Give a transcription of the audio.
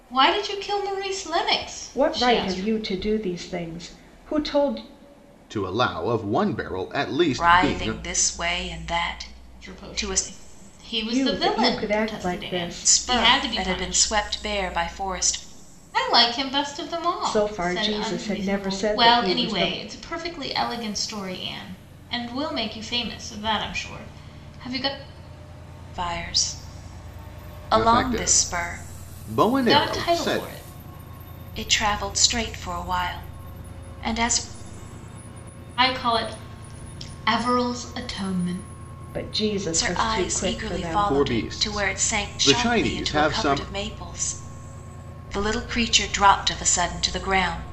Why did you kill Maurice Lennox? What right have you to do these things? Who told... To allow of one barrel at least writhing this way and that. To us. He was the villain. You could act like this. He had to be that had been swept bare by forest. I like him best of them all. So far, Jesus had never said that he was anyway, it's a perfectly elegant story, Anne. And will make you famous, of that I'm sure. Have you got... Fires. Along this spur. Bow and arrow, got a title for it. It traveled straight for a while. And as... I call it Averil's Atonement. But Jesus was too quick for them. Four beasts. To where it sank sharply into a cupboard of maples. The little creature dropped of a sudden to the ground.